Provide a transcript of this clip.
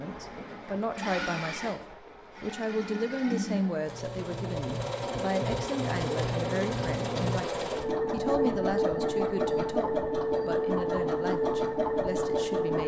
but not tried by myself, which I will deliver in the same words that they were given me by an excellent angler and very friend in London. He told me the latter was too good to be told, but in a learned language, lest it should be made